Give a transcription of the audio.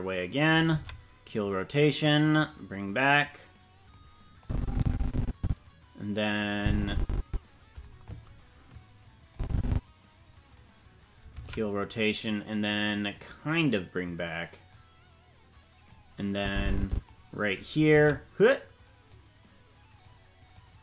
away again. Kill rotation. Bring back. And then... Kill rotation, and then kind of bring back. And then right here...